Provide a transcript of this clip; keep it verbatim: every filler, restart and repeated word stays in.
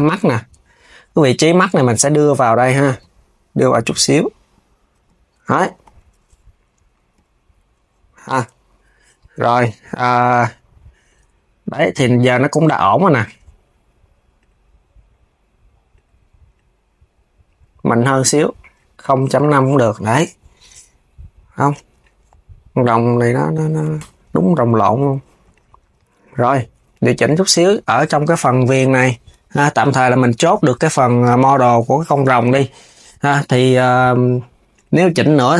mắt nè. Cái vị trí mắt này mình sẽ đưa vào đây ha. Đưa vào chút xíu. Đấy. À. Rồi. À. Đấy thì giờ nó cũng đã ổn rồi nè. Mạnh hơn xíu. không chấm năm cũng được. Đấy. Không. Rồng này nó, nó, nó đúng rồng lộn luôn. Rồi. Điều chỉnh chút xíu ở trong cái phần viền này. À, tạm thời là mình chốt được cái phần model của cái con rồng đi. À, thì uh, nếu chỉnh nữa